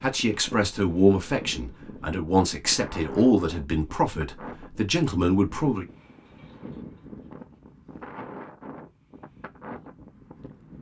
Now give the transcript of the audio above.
Had she expressed her warm affection and at once accepted all that had been proffered, the gentleman would probably...